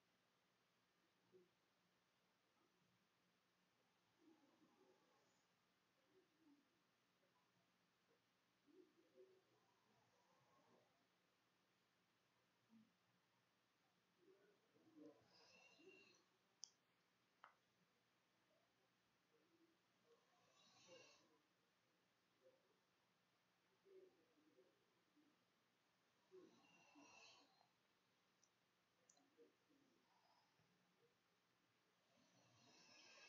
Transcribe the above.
(no speech)